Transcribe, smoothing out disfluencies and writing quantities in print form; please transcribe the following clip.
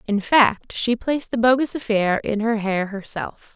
In fact, she placed the bogus affair in her hair herself.